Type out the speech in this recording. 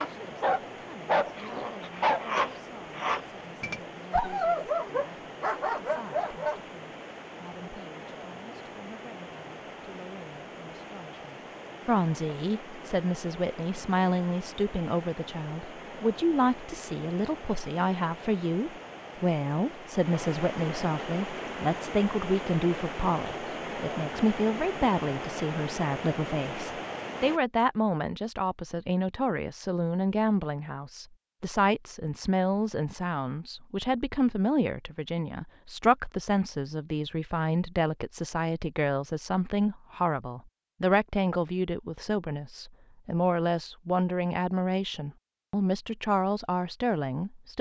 Yes, really. My father saw significant enthusiastic methods, such as to put Madame Page almost from her granddaughter to Lorraine in astonishment. "Phronsie," said Mrs. Whitney, smilingly stooping over the child, "would you like to see a little pussy I have for you?" "Well," said Mrs. Whitney, softly, "let's think what we can do for Polly. It makes me feel very badly to see her sad little face." They were at that moment just opposite a notorious saloon and gambling house. The sights and smells and sounds, which had become familiar to Virginia, struck the senses of these refined, delicate society girls as something horrible. The rectangle viewed it with soberness and more or less wondering admiration. Mr. Charles R. Sterling stood